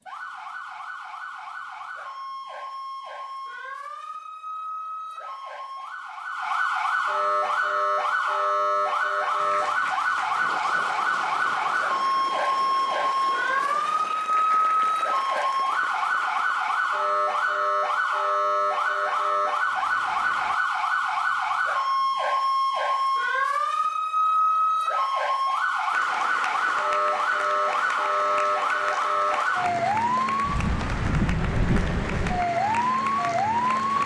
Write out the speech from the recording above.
(no speech)